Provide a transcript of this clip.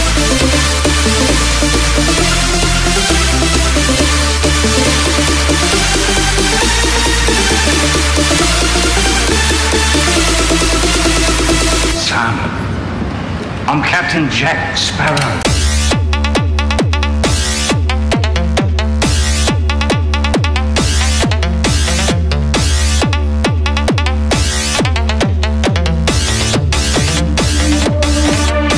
Sam, I'm Captain Jack Sparrow.